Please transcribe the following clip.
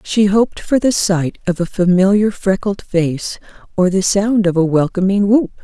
She hoped for the sight of a familiar freckled face or the sound of a welcoming whoop.